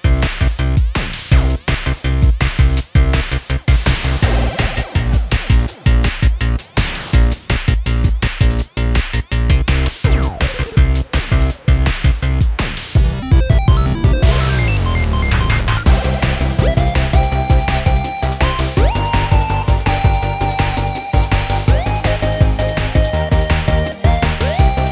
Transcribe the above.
(no speech)